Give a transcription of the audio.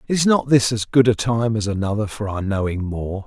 Is not this as good a time as another for our knowing more?